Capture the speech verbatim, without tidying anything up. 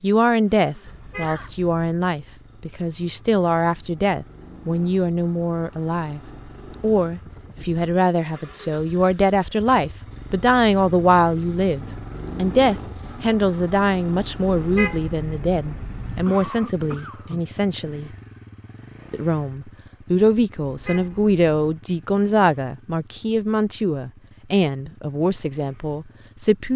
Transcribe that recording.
You are in death whilst you are in life, because you still are after death when you are no more alive. Or, if you had rather have it so, you are dead after life, but dying all the while you live. And death handles the dying much more rudely than the dead, and more sensibly and essentially. At Rome, Ludovico, son of Guido di Gonzaga, Marquis of Mantua, and, of worse example, Sepus